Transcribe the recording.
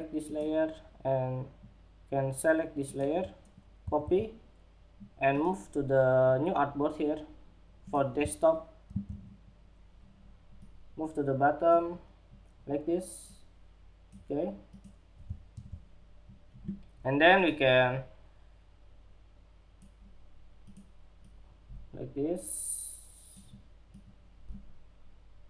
this layer and can select this layer, copy and move to the new artboard here for desktop. Move to the bottom like this. Okay, and then we can like this,